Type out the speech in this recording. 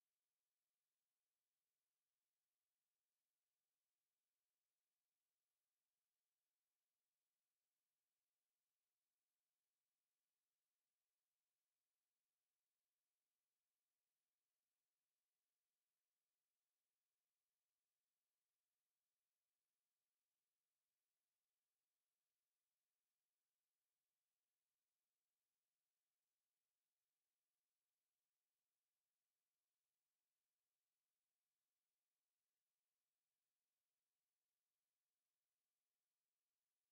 (no speech)